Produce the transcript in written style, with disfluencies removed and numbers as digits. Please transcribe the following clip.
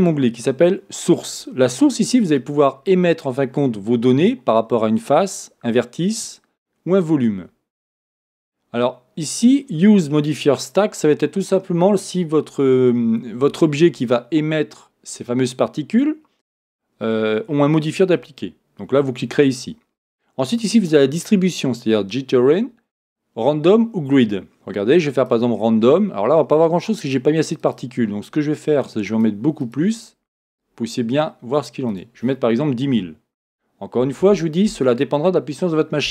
onglet qui s'appelle source. La source ici, vous allez pouvoir émettre en fin de compte vos données par rapport à une face, un vertice ou un volume. Alors ici, use modifier stack, ça va être tout simplement si votre objet qui va émettre ces fameuses particules ont un modifier d'appliquer. Donc là, vous cliquerez ici. Ensuite, ici, vous avez la distribution, c'est-à-dire jittering, random ou grid. Regardez, je vais faire par exemple random. Alors là, on va pas voir grand-chose parce que j'ai pas mis assez de particules. Donc ce que je vais faire, c'est que je vais en mettre beaucoup plus pour essayer bien voir ce qu'il en est. Je vais mettre par exemple 10 000. Encore une fois, je vous dis, cela dépendra de la puissance de votre machine.